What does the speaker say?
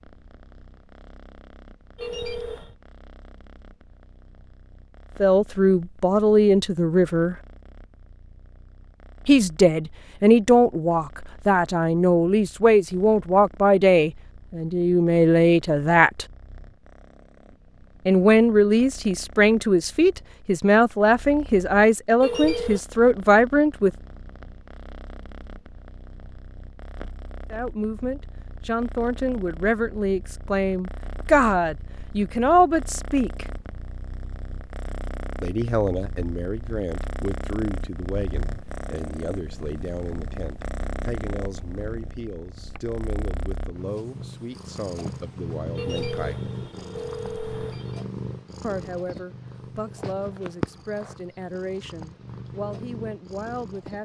Fell through bodily into the river. He's dead, and he don't walk, that I know, leastways he won't walk by day, and you may lay to that. And when released, he sprang to his feet, his mouth laughing, his eyes eloquent, his throat vibrant with without movement. John Thornton would reverently exclaim, "God, you can all but speak." Lady Helena and Mary Grant withdrew to the wagon, and the others lay down in the tent. Paganel's merry peals still mingled with the low, sweet song of the wild magpie. Part, however, Buck's love was expressed in adoration, while he went wild with